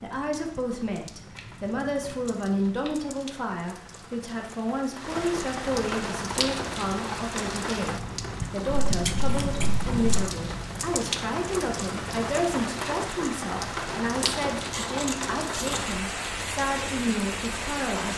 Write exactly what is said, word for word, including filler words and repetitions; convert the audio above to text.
The eyes of both met, their mothers full of an indomitable fire, which had for once fully swept away the subdued calm of every day. The daughter troubled and miserable. I was frightened of him. I dared him to trust himself, and I said to Jim, I'd take him. Sad, ignorant, with paralyzed